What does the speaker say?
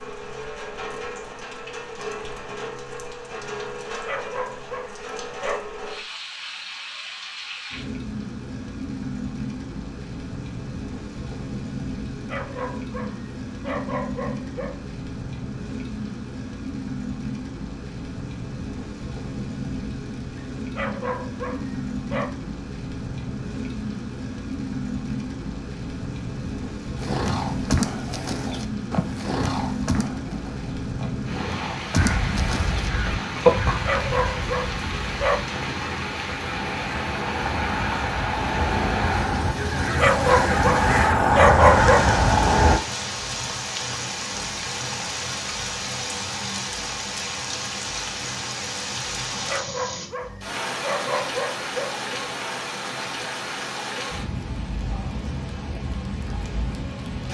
(no speech)